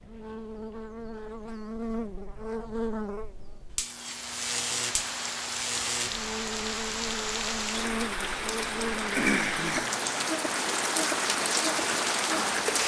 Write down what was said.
(no speech)